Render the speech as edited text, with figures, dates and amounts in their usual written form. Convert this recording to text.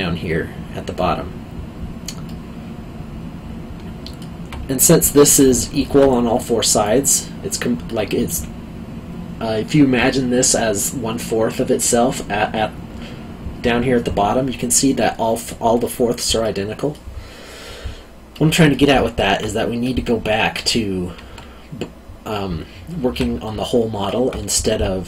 down here at the bottom. And since this is equal on all four sides, if you imagine this as 1/4 of itself down here at the bottom, you can see that all the fourths are identical. What I'm trying to get at with that is that we need to go back to working on the whole model instead of